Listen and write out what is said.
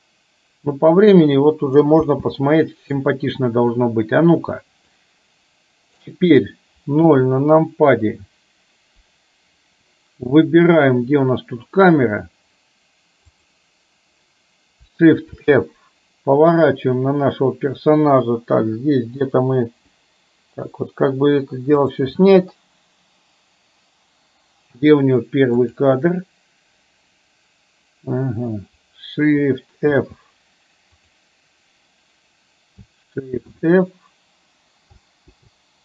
Но по времени вот уже можно посмотреть, симпатично должно быть. А ну-ка. Теперь 0 на нампаде. Выбираем, где у нас тут камера. Shift F. Поворачиваем на нашего персонажа. Так, здесь где-то мы... Так вот, как бы это дело все снять. Где у него первый кадр? Ага. Shift F. Shift F.